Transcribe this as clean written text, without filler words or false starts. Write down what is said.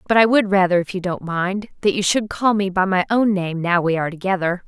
but I would rather, if you don't mind, that you should call me by my own name now we are together.